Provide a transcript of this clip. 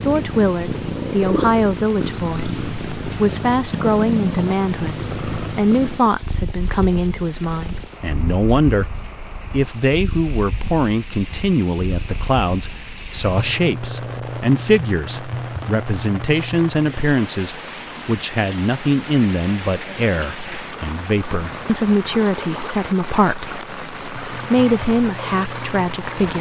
George Willard, the Ohio village boy, was fast growing into manhood, and new thoughts had been coming into his mind. And no wonder. If they who were poring continually at the clouds saw shapes and figures, representations and appearances which had nothing in them but air and vapor. A sense of maturity set him apart, made of him a half-tragic figure.